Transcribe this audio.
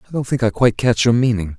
I don't think I quite catch your meaning.